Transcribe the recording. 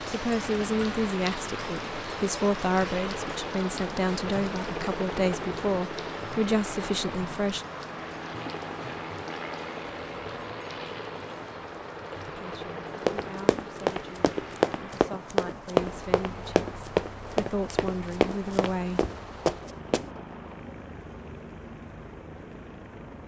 Sir Percy was an enthusiastic horse. His 4 thoroughbreds, which had been sent down to Dover a couple of days before, were just sufficiently fresh an hour of solitude, with the soft night breeze fanning her cheeks, her thoughts wandering whither away.